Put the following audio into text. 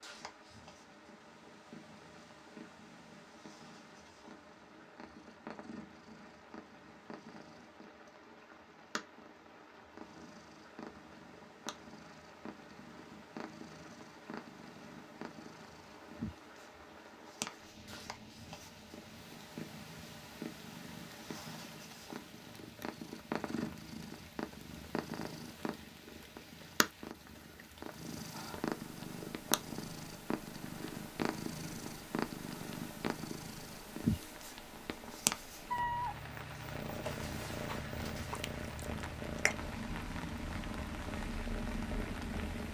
(no speech)